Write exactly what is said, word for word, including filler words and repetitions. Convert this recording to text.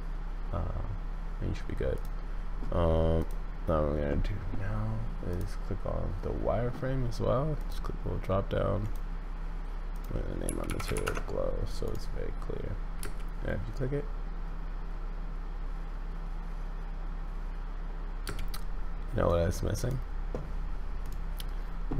uh, you should be good. Um, now what we're gonna do now is click on the wireframe as well. Just click a little drop down. Put the name on the material glow, so it's very clear. And if you click it, you know what else is missing?